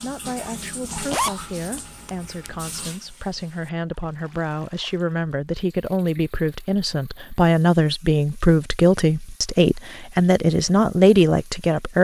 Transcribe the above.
"Not by actual proof, Althea," answered Constance, pressing her hand upon her brow as she remembered that he could only be proved innocent by another's being proved guilty. 8, and that it is not ladylike to get up